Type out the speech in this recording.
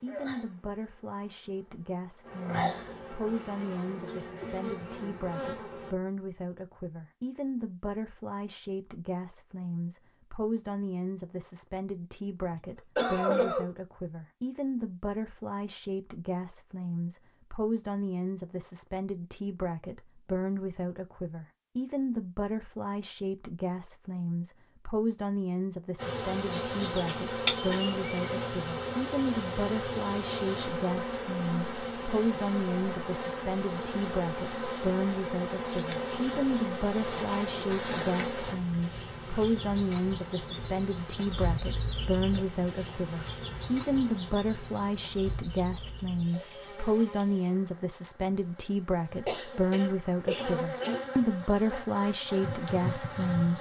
Even the butterfly-shaped gas fans posed on the ends of the suspended T-bracket burned without a quiver. Even the butterfly-shaped gas flames posed on the ends of the suspended T-bracket burned without a quiver. Even the butterfly-shaped gas flames posed on the ends of the suspended T-bracket burned without a quiver. Even the butterfly-shaped gas flames posed on the ends of the suspended T-bracket burned without a quiver. Even the butterfly-shaped gas flames posed on the ends of the suspended T-bracket burned without a quiver. Even the butterfly-shaped gas flames posed on the ends of the suspended T-bracket burned without a quiver. Even the butterfly-shaped gas flames posed on the ends of the suspended T-bracket burned without a quiver. The butterfly-shaped gas flames